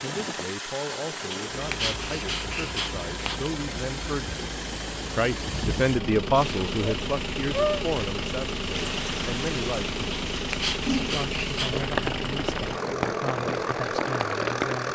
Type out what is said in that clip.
In this way, Paul also would not have Titus circumcised, though these men perjured. Christ defended the apostles who had plucked ears of corn on the Sabbath day, and many like them. God, kita never have to use that in the common, perhaps only in one